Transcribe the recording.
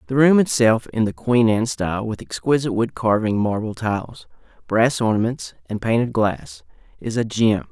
The room itself in the Queen Anne style with exquisite wood carving marble tiles, brass ornaments, and painted glass is a gem.